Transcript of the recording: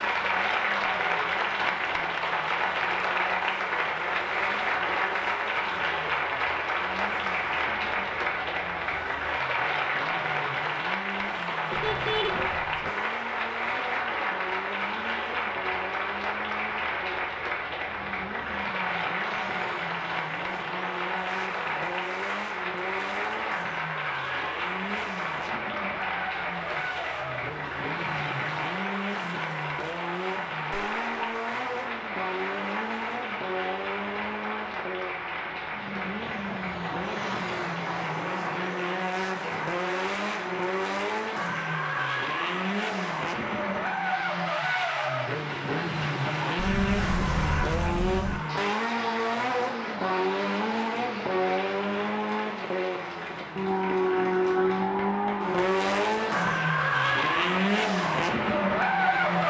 (no speech)